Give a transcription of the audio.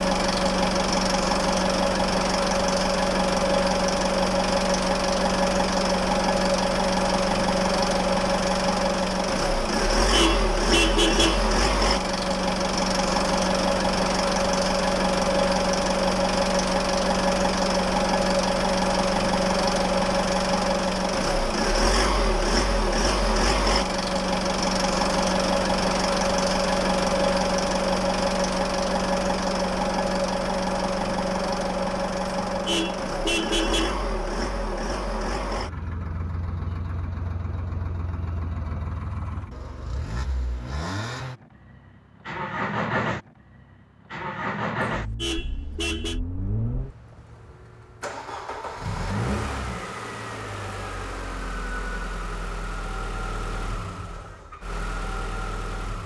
(no speech)